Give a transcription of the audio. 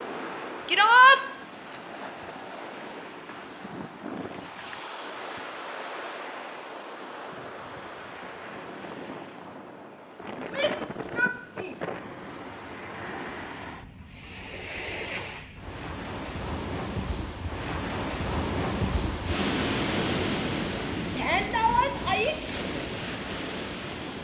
Get off!